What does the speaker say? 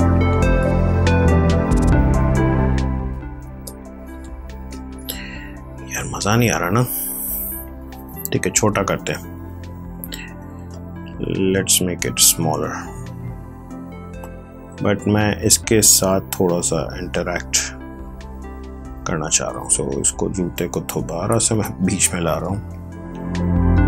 यार मज़ा नहीं आ रहा ना। ठीक है, छोटा करते हैं। Let's make it smaller. But मैं इसके साथ थोड़ा सा इंटरैक्ट करना चाह रहा हूँ। सो इसको जूते को दोबारा से मैं बीच में ला रहा हूँ।